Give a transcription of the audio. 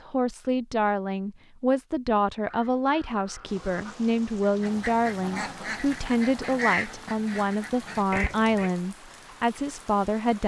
Horsley Darling was the daughter of a lighthouse keeper named William Darling, who tended a light on one of the Farne Islands, as his father had done